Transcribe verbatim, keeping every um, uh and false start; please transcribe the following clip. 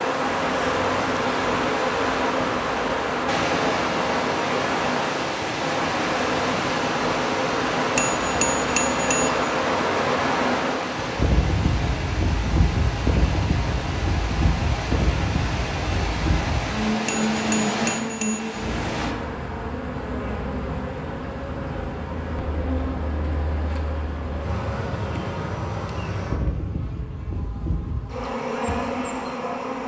(no speech)